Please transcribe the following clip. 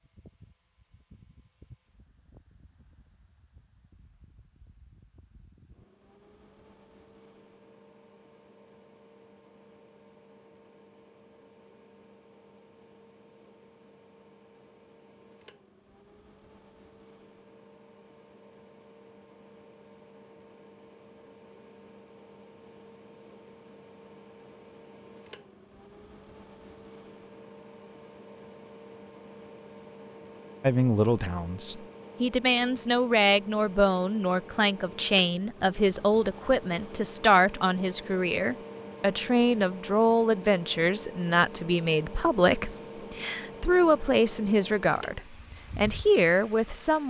Driving little towns. He demands no rag nor bone nor clank of chain of his old equipment to start on his career. A train of droll adventures, not to be made public, through a place in his regard. And here, with some